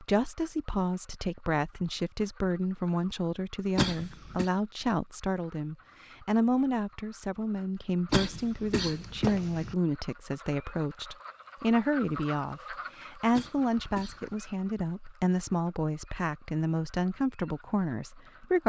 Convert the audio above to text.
Just as he paused to take breath and shift his burden from one shoulder to the other, a loud shout startled him, and a moment after several men came bursting through the wood, cheering like lunatics as they approached, in a hurry to be off. As the lunch basket was handed up, and the small boys packed in the most uncomfortable corners,